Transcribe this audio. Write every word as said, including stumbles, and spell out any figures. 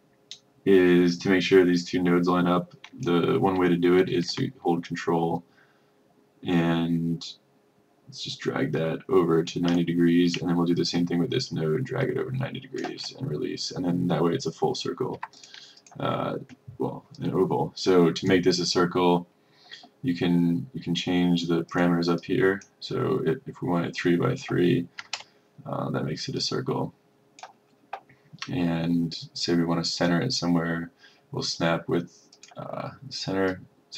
is to make sure these two nodes line up. The one way to do it is to hold control and let's just drag that over to ninety degrees, and then we'll do the same thing with this node, drag it over to ninety degrees and release, and then that way it's a full circle, uh, well, an oval. So to make this a circle, you can you can change the parameters up here. So it, if we want it three by three, uh, that makes it a circle. And say we want to center it somewhere, we'll snap with uh, center.